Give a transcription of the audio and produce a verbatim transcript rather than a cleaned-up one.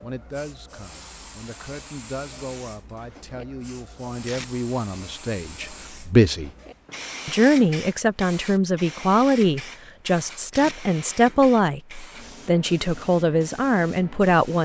When it does come, when the curtain does go up, I tell you, you'll find everyone on the stage busy. Journey except on terms of equality, just step and step alike. Then she took hold of his arm and put out one